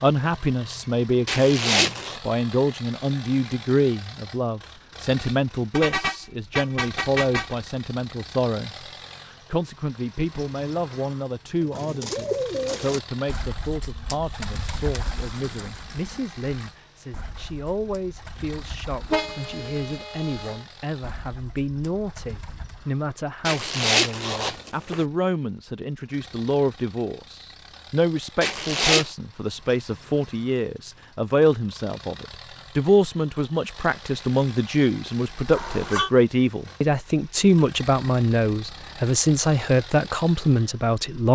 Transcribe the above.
Unhappiness may be occasioned by indulging an undue degree of love. Sentimental bliss is generally followed by sentimental sorrow. Consequently, people may love one another too ardently, so as to make the thought of parting a source of misery. Mrs. Lynn says she always feels shocked when she hears of anyone ever having been naughty, no matter how small they were. After the Romans had introduced the law of divorce, no respectful person for the space of 40 years availed himself of it. Divorcement was much practised among the Jews and was productive of great evil. I think too much about my nose ever since I heard that compliment about it long